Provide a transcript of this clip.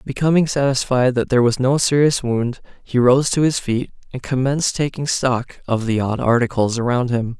Becoming satisfied that there was no serious wound, he rose to his feet and commenced taking stock of the odd articles around him.